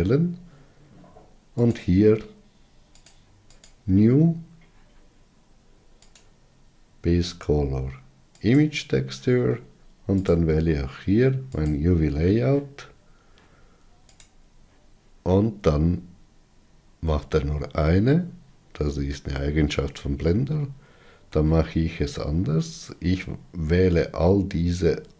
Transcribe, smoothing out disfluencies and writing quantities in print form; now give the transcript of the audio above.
und hier New Base Color Image Texture und dann wähle ich auch hier mein UV Layout und dann macht er nur eine, das ist eine Eigenschaft von Blender. Dann mache ich es anders. Ich wähle all diese